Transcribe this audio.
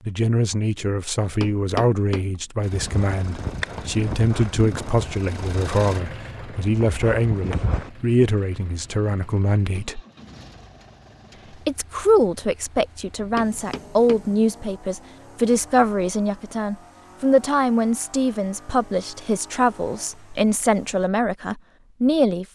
The generous nature of Sophie was outraged by this command. She attempted to expostulate with her father, but he left her angrily, reiterating his tyrannical mandate. It's cruel to expect you to ransack old newspapers for discoveries in Yucatan from the time when Stevens published his travels in Central America nearly